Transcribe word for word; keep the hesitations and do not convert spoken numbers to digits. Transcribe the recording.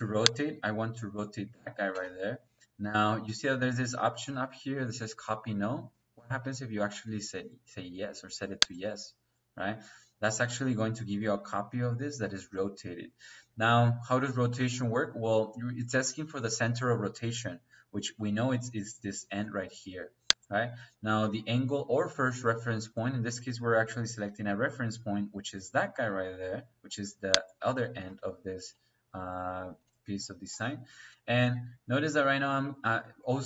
to rotate, I want to rotate that guy right there. Now you see that there's this option up here that says copy no. What happens if you actually say, say yes or set it to yes, right? That's actually going to give you a copy of this that is rotated. Now, how does rotation work? Well, it's asking for the center of rotation, which we know it's, it's this end right here, right? Now, the angle or first reference point, in this case, we're actually selecting a reference point, which is that guy right there, which is the other end of this uh, piece of design. And notice that right now I'm uh, also